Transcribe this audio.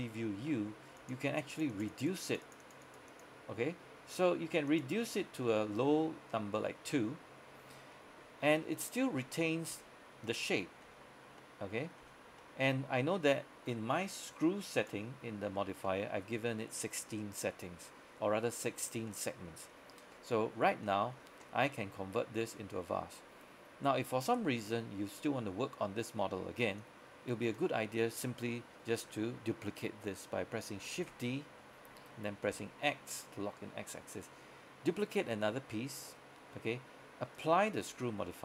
view U, you can actually reduce it. Okay, so you can reduce it to a low number like 2, and it still retains the shape. Okay, and I know that in my screw setting in the modifier, I've given it 16 settings, or rather 16 segments. So right now I can convert this into a vase. Now if for some reason you still want to work on this model again, it'll be a good idea simply just to duplicate this by pressing Shift D and then pressing X to lock in X-axis. Duplicate another piece, okay, apply the screw modifier